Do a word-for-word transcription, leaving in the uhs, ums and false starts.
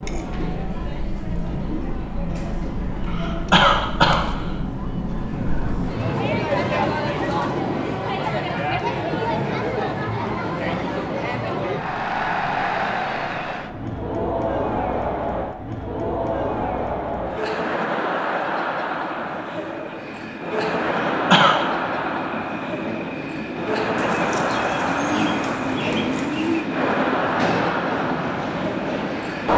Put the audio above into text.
(no speech)